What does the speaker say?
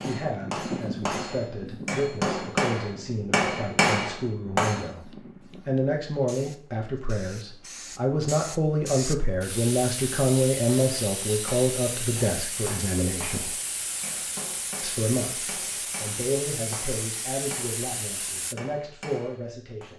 We have, as we expected, witnessed the closing scene of the front schoolroom window. And the next morning, after prayers, I was not wholly unprepared when Master Conway and myself were called up to the desk for examination. It's for a month, and Bailey has a page added to his Latin lesson for the next 4 recitations.